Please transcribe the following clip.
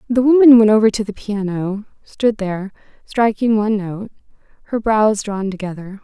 The woman went over to the piano, stood there, striking one note, her brows drawn together.